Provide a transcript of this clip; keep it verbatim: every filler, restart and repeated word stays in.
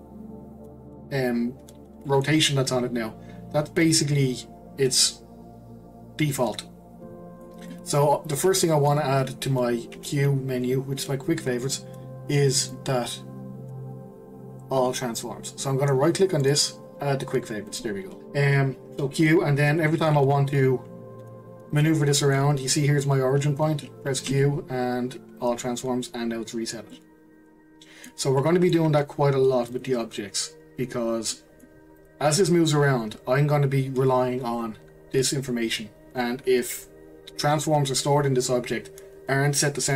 um, rotation that's on it now. That's basically its default. So the first thing I want to add to my queue menu, which is my quick favorites, is that all transforms. So I'm going to right click on this, add the quick favorites. There we go. Um, so Q, and then every time I want to maneuver this around, you see here's my origin point, press Q and all transforms, and now it's reset it. So we're going to be doing that quite a lot with the objects, because as this moves around, I'm going to be relying on this information, and if transforms are stored in this object aren't set to